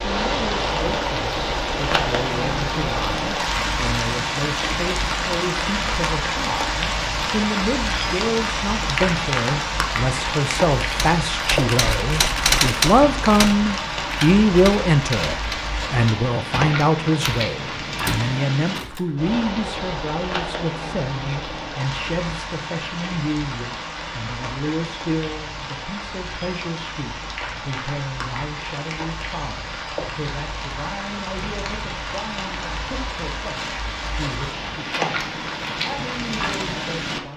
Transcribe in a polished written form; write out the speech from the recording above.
In the mid-scale South venture, lest herself fast she lay, if love come, he will enter, and will find out his way. Many a nymph who wreathes her brows with sedge, and sheds the freshening dew, and lovelier still, the peaceful pleasure sweet, prepare thy shadowy car, so that divine idea of the flying and fruitful flesh, to which to fly.